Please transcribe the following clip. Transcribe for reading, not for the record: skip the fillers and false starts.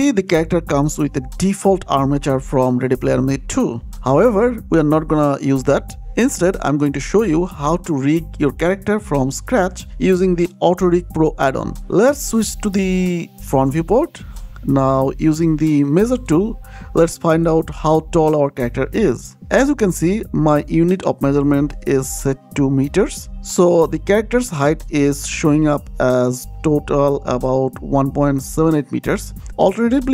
The character comes with a default armature from Ready Player Me 2. However, we are not gonna use that. Instead, I'm going to show you how to rig your character from scratch using the AutoRig Pro add-on. Let's switch to the front viewport. Now, using the measure tool, let's find out how tall our character is. As you can see, my unit of measurement is set to meters. So the character's height is showing up as total about 1.78 meters. Alternatively,